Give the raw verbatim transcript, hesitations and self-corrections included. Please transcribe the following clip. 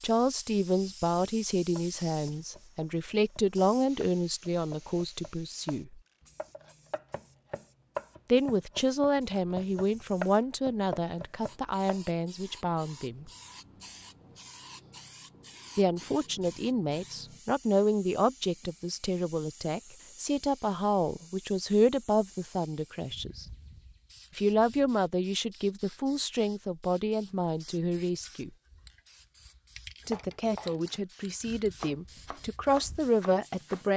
Charles Stevens bowed his head in his hands, and reflected long and earnestly on the course to pursue. Then with chisel and hammer he went from one to another and cut the iron bands which bound them. The unfortunate inmates, not knowing the object of this terrible attack, set up a howl which was heard above the thunder crashes. If you love your mother, you should give the full strength of body and mind to her rescue. The cattle which had preceded them to cross the river at the